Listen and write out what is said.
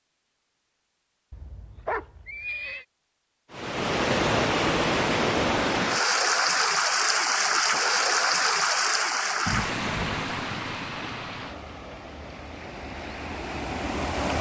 (no speech)